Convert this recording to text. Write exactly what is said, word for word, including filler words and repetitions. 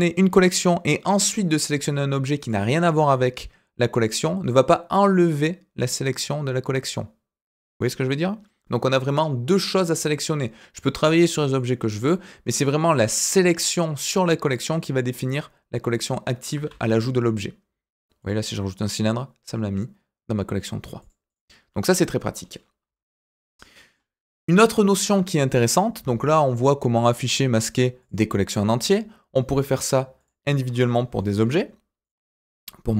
une collection et ensuite de sélectionner un objet qui n'a rien à voir avec la collection ne va pas enlever la sélection de la collection. Vous voyez ce que je veux dire? Donc on a vraiment deux choses à sélectionner. Je peux travailler sur les objets que je veux, mais c'est vraiment la sélection sur la collection qui va définir la collection active à l'ajout de l'objet. Vous voyez là, si je rajoute un cylindre, ça me l'a mis dans ma collection trois. Donc ça, c'est très pratique. Une autre notion qui est intéressante, donc là, on voit comment afficher, masquer des collections en entier. On pourrait faire ça individuellement pour des objets. Pour